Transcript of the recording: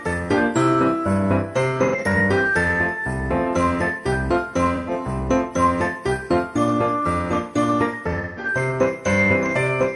(no speech)